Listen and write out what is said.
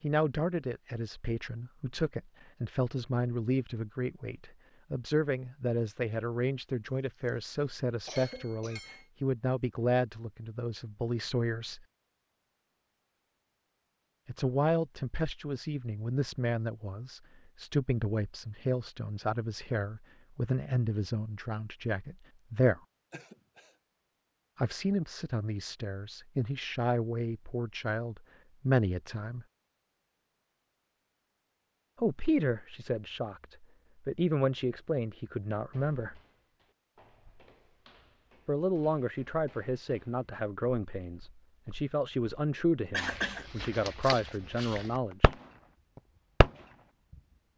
He now darted it at his patron, who took it, and felt his mind relieved of a great weight, observing that as they had arranged their joint affairs so satisfactorily, he would now be glad to look into those of Bully Sawyers. It's a wild, tempestuous evening when this man that was, stooping to wipe some hailstones out of his hair with an end of his own drowned jacket. There. I've seen him sit on these stairs, in his shy way, poor child, many a time. "Oh, Peter," she said, shocked, but even when she explained, he could not remember. For a little longer she tried for his sake not to have growing pains, and she felt she was untrue to him when she got a prize for general knowledge.